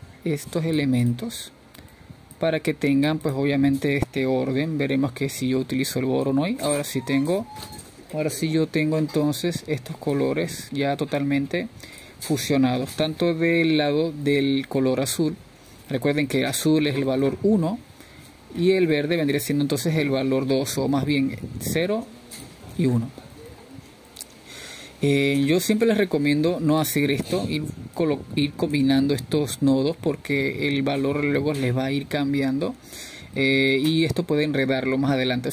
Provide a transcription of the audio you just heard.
estos elementos para que tengan pues obviamente este orden. Veremos que si yo utilizo el Voronoi, ahora sí yo tengo entonces estos colores ya totalmente fusionados, tanto del lado del color azul. Recuerden que el azul es el valor 1 y el verde vendría siendo entonces el valor 2, o más bien 0 y 1. Yo siempre les recomiendo no hacer esto, ir combinando estos nodos, porque el valor luego les va a ir cambiando y esto puede enredarlo más adelante.